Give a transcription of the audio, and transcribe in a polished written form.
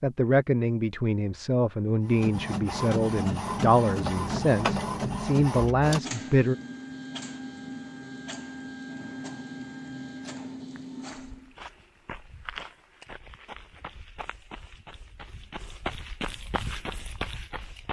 that the reckoning between himself and Undine should be settled in dollars and cents seemed the last bitter.